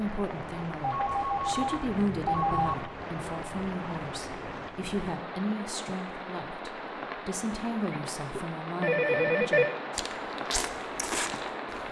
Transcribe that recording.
Important thing more. Should you be wounded in a battle and fall from your horse, if you have any strength left, disentangle yourself from a line that you imagine.